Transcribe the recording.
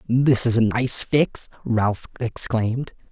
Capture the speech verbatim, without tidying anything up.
"This is a nice fix," Ralph exclaimed.